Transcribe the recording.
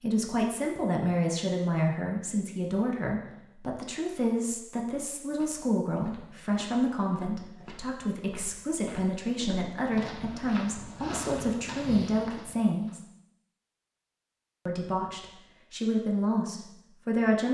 It was quite simple that Marius should admire her, since he adored her, but the truth is that this little schoolgirl, fresh from the convent, talked with exquisite penetration and uttered, at times, all sorts of true and delicate sayings. Or debauched, she would have been lost, for there are